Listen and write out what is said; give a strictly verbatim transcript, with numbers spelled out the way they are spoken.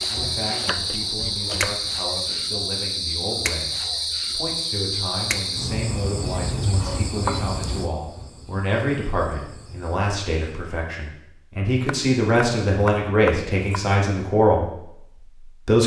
The fact that the people in Universal Palace are still living in the old way points to a time when the same mode of life was once equally common to all, or in every department, in the last state of perfection. And he could see the rest of the Hellenic race taking sides in the quarrel. Those